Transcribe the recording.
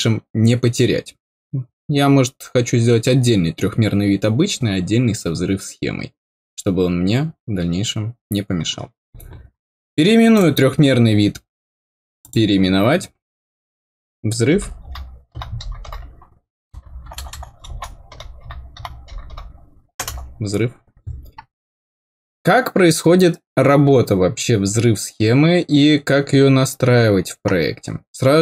не потерять. Я, может, хочу сделать отдельный трехмерный вид обычный, отдельный со взрыв-схемой, чтобы он мне в дальнейшем не помешал. Переименую трехмерный вид. Переименовать. Взрыв. Взрыв. Как происходит работа вообще взрыв схемы и как ее настраивать в проекте? Сразу